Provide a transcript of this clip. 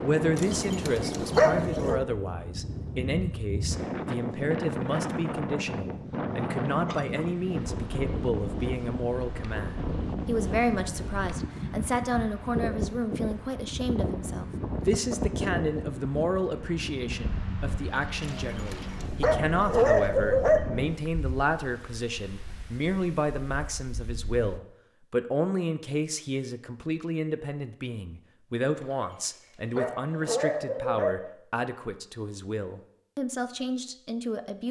Whether this interest was private or otherwise, in any case, the imperative must be conditional, and could not by any means be capable of being a moral command. He was very much surprised, and sat down in a corner of his room feeling quite ashamed of himself. This is the canon of the moral appreciation of the action generally. He cannot, however, maintain the latter position merely by the maxims of his will, but only in case he is a completely independent being, without wants, and with unrestricted power adequate to his will. Himself changed into a